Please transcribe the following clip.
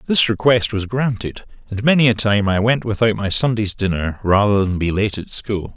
This request was granted, and many a time I went without my Sunday's dinner rather than be late at school.